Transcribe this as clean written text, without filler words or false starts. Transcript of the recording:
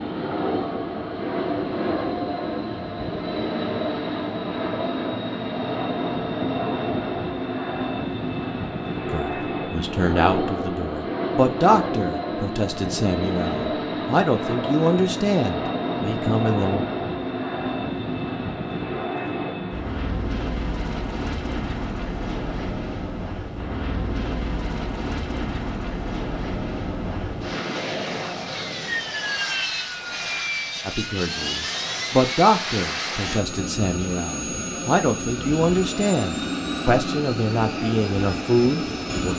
Was turned out of the door. "But doctor," protested Samuel, "I don't think you understand." "We coming though." Happy Gurgly. "But doctor," protested Samuel, "I don't think you understand. The question of there not being enough food will